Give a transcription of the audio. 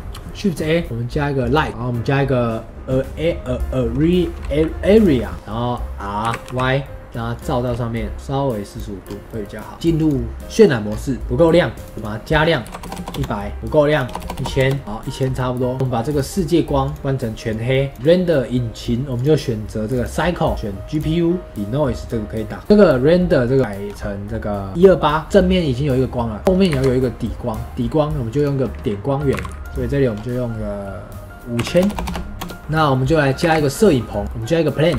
Shift A， 我们加一个 like， 然后我们加一个area， 然后 RY， 让它照到上面，稍微45度会比较好。进入渲染模式，不够亮，我把它加亮，100不够亮，1000，好，1000差不多。我们把这个世界光关成全黑 ，render 引擎我们就选择这个 cycle， 选 GPU，denoise 这个可以打。这个 render 这个改成这个128，正面已经有一个光了，后面也要有一个底光，底光我们就用个点光源，所以这里我们就用个5000。那我们就来加一个摄影棚，我们加一个 plane，